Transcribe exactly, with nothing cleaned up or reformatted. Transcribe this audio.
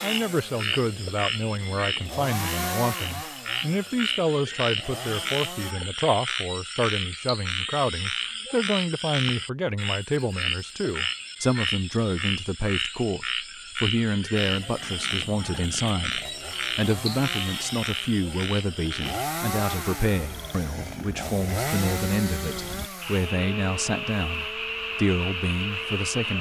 I never sell goods without knowing where I can find them when I want them, and if these fellows try to put their forefeet in the trough or start any shoving and crowding, they're going to find me forgetting my table manners too. Some of them drove into the paved court, for here and there a buttress was wanted inside, and of the battlements not a few were weather-beaten and out of repair, which formed the northern end of it, where they now sat down, the Earl being, for the second